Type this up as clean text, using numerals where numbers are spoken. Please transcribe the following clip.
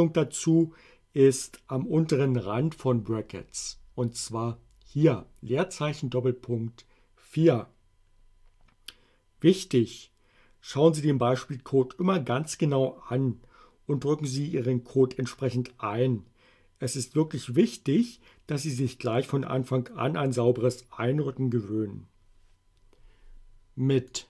Dazu ist am unteren Rand von Brackets. Und zwar hier, Leerzeichen, Doppelpunkt 4. Wichtig, schauen Sie den Beispielcode immer ganz genau an und drücken Sie Ihren Code entsprechend ein. Es ist wirklich wichtig, dass Sie sich gleich von Anfang an ein sauberes Einrücken gewöhnen. Mit